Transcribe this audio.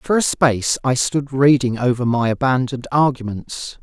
For a space I stood reading over my abandoned arguments.